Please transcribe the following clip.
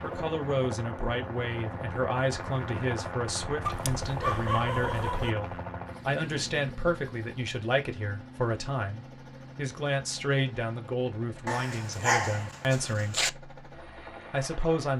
Her color rose in a bright wave, and her eyes clung to his for a swift instant of reminder and appeal. "I understand perfectly that you should like it here, for a time." His glance strayed down the gold-roofed windings ahead of them, answering, "I suppose I'm